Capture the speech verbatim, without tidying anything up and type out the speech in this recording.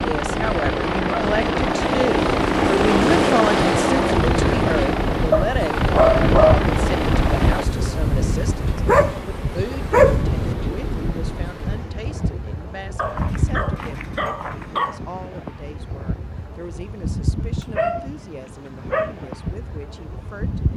this, however, you elected to do. But when you have fallen insensible to the earth, Loretta had sent into the house to summon assistance. The food you were taken with you was found untasted in the basket, except to him, as all of the day's work. There was even a suspicion of enthusiasm in the heartiness with which he referred to